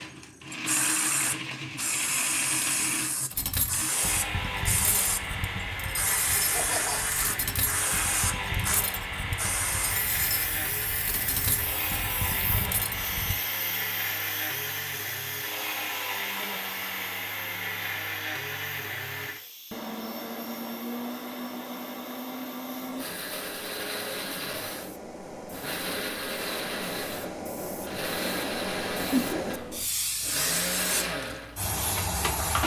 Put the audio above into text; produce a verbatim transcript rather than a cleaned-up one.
(no speech)